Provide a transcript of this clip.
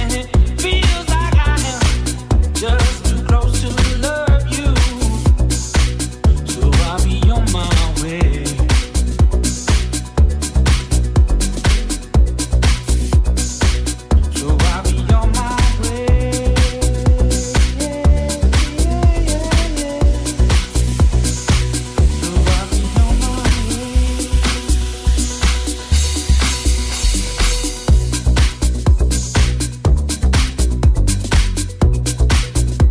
(no speech)